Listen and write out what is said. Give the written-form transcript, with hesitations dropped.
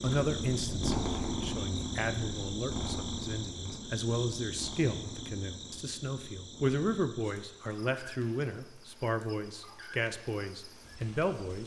Another instance showing the admirable alertness of these Indians, as well as their skill with the canoe. It's the snowfield, where the river boys are left through winter, spar boys, gas boys, and bell boys